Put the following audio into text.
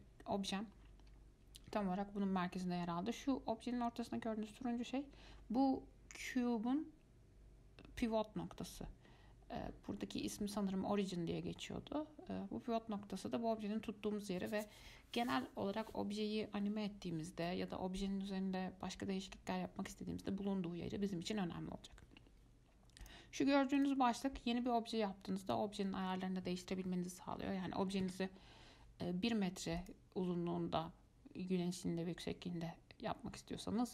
objem tam olarak bunun merkezinde yer aldı. Şu objenin ortasında gördüğünüz turuncu şey, bu cube'un pivot noktası. Buradaki ismi sanırım origin diye geçiyordu. Bu pivot noktası da bu objenin tuttuğumuz yeri ve genel olarak objeyi anime ettiğimizde ya da objenin üzerinde başka değişiklikler yapmak istediğimizde bulunduğu yeri bizim için önemli olacak. Şu gördüğünüz başlık, yeni bir obje yaptığınızda objenin ayarlarını da değiştirebilmenizi sağlıyor. Yani objenizi 1 metre uzunluğunda, güneşliğinde ve yüksekliğinde yapmak istiyorsanız